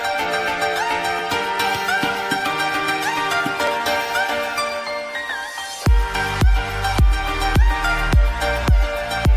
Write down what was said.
(no speech)